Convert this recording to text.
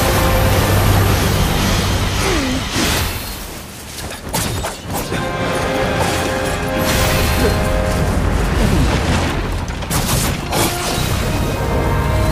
(no speech)